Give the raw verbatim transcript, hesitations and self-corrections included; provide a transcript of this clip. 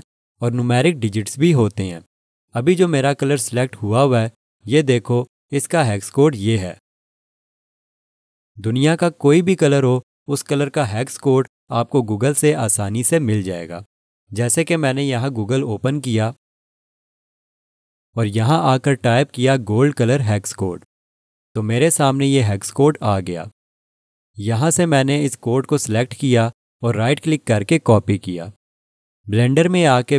और numeric digits भी होते हैं। अभी जो मेरा कलर सिलेक्ट हुआ हुआ है, ये देखो इसका हेक्स कोड ये है। दुनिया का कोई भी कलर हो, उस कलर का हेक्स कोड आपको गूगल से आसानी से मिल जाएगा। जैसे कि मैंने यहाँ गूगल ओपन किया और यहाँ आकर टाइप किया गोल्ड कलर हेक्स कोड, तो मेरे सामने ये हेक्स कोड आ गया। यहाँ से मैंने इस कोड को सिलेक्ट किया और राइट क्लिक करके कॉपी किया। ब्लेंडर में आके